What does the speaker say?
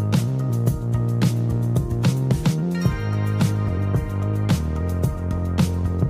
(no speech)